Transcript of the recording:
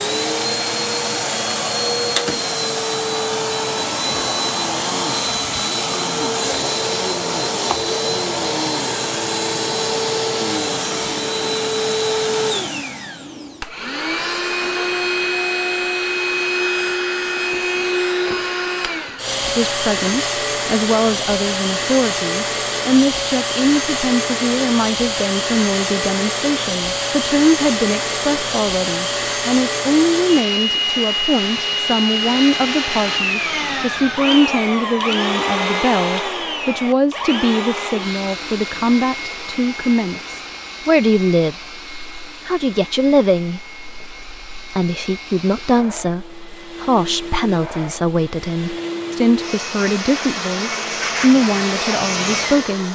His presence, as well as others in authority, and this check any propensity there might have been for noisy demonstration. The terms had been expressed already, and it only remained to appoint some one of the party to superintend the ringing of the bell, which was to be the signal for the combat to commence. Where do you live? How do you get your living? And if he could not answer, harsh penalties awaited him. Stint whispered a different voice from the one which had already spoken.